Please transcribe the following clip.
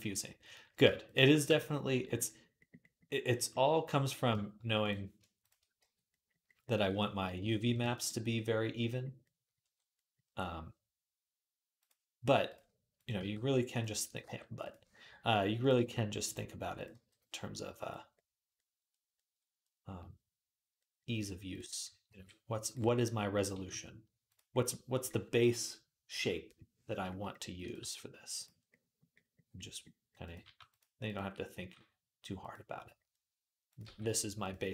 confusing. Good. It is definitely, it's all comes from knowing that I want my UV maps to be very even. But, you know, you really can just think, you really can just think about it in terms of ease of use. You know, what is my resolution? What's the base shape that I want to use for this? Just kind of, then you don't have to think too hard about it. This is my base